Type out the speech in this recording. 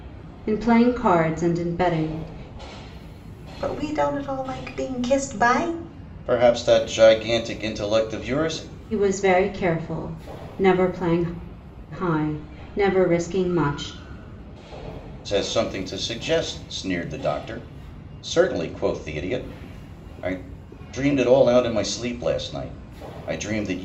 In playing cards and in betting. But we don't at all like being kissed by. Perhaps that gigantic intellect of yours? He was very careful, never playing high, never risking much. Says something to suggest, sneered the doctor. Certainly, quoth the idiot. I dreamed it all out in my sleep last night. I dreamed that